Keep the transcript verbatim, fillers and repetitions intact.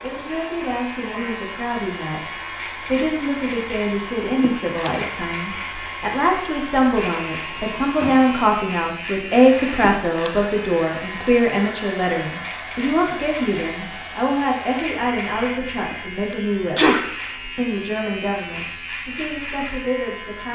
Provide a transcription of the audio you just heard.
It was no good asking any of the crowd we met. They didn't look as if they understood any civilized tongue. At last we stumbled on it, a tumble-down coffee-house with A. Caprasso above the door in queer amateur lettering. If you want good heathen, I will have every item out of the trunk and make a new list. The German government to see the special visit to the